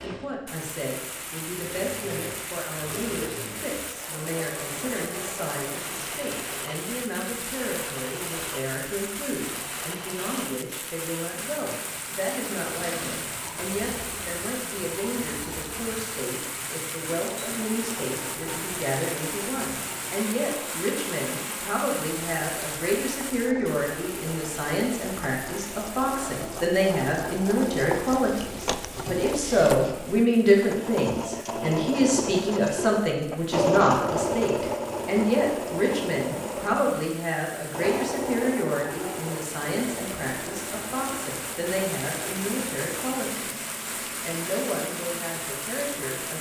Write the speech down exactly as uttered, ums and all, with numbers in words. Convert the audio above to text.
What, I said, would be the best limit for our rulers to fix when they are considering the size of the state and the amount of territory which they are to include, and beyond which they will not go? That is not likely, and yet there might be a danger to the poor state if the wealth of many states were to be gathered into one. And yet, rich men probably have a greater superiority in the science and practice of boxing than they have in military qualities. But if so, we mean different things, and he is speaking of something which is not a state. And yet, rich men probably have a greater superiority in the science and practice of boxing than they have in military qualities. And no one will have the character of